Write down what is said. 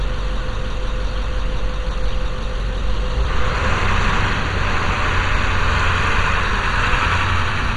(no speech)